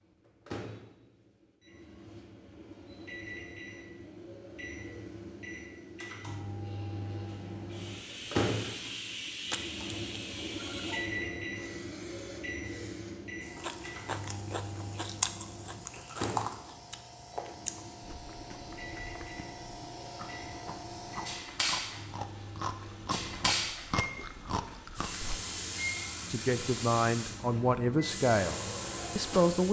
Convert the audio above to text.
Subjective mind on whatever scale. Disposal